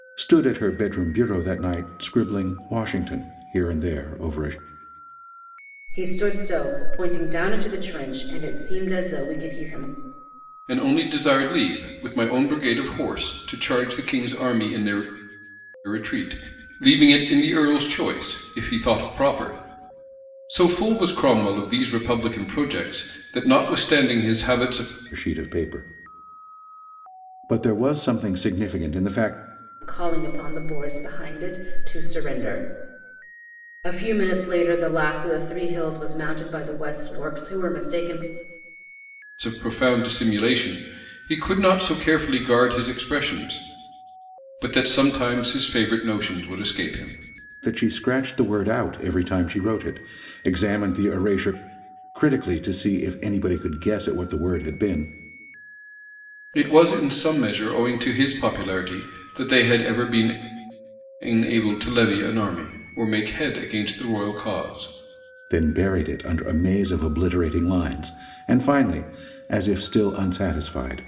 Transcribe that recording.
stood at her bedroom bureau that night, scribbling Washington here and there over it. He stood still, pointing down into the trench, and it seemed as though we could hear him. And only desired leave, with my own brigade of horse, to charge the king's army in their retreat, leaving it in the Earl's choice, if he thought it proper. So full was Cromwell of these republican projects, that notwithstanding his habits of a sheet of paper. But there was something significant in the fact calling upon the boys behind it to surrender. A few minutes later, the last of the 3 hills was mounted by the West Yorks, who were mistaken of profound dissimulation. He could not so carefully guard his expressions, but that sometimes his favorite notions would escape him. That she scratched the word out every time she wrote it, examined the erasure critically to see if anybody could guess at what the word had been. It was in some measure owing to his popularity that they had ever been enabled to levy an army, or make head against the royal cause. Then buried it under a maze of obliterating lines, and finally, as if still unsatisfied,